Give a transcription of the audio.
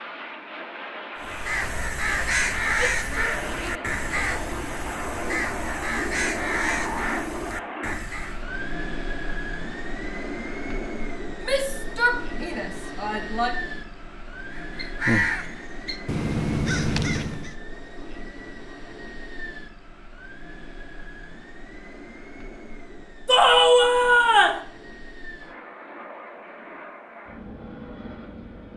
Mr. Penis, I'd like...